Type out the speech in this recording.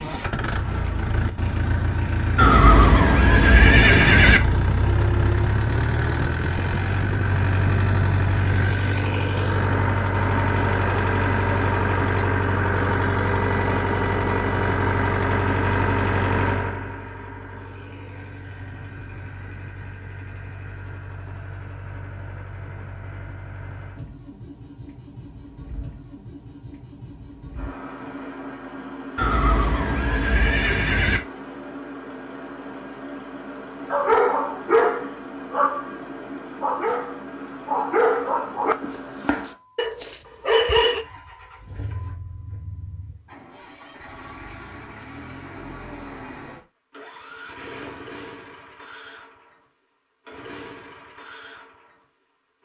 (no speech)